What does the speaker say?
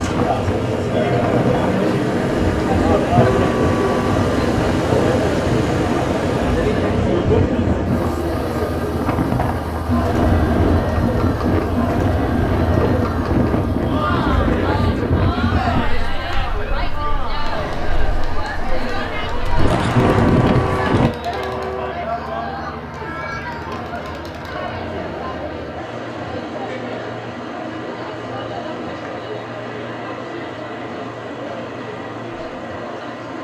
(no speech)